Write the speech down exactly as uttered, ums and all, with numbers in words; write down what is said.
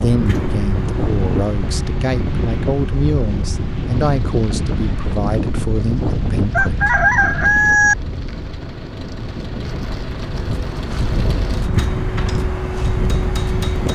Then began the poor rogues to gape like old mules, and I caused to be provided for them a banquet.